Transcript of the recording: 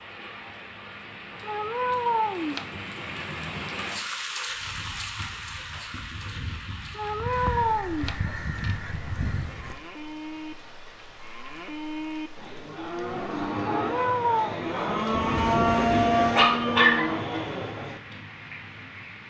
(no speech)